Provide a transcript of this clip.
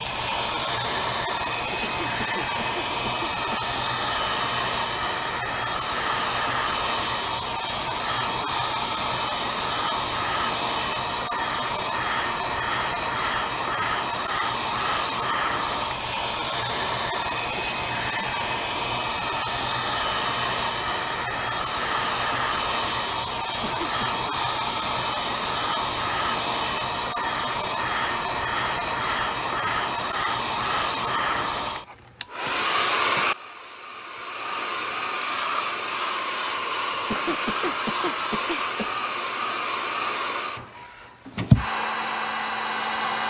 (no speech)